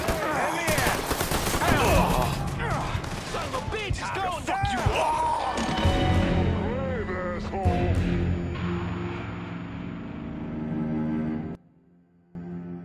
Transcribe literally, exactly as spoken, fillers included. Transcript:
(no speech)